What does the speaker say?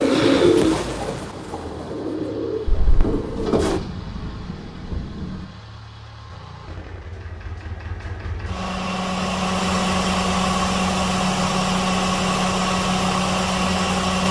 (no speech)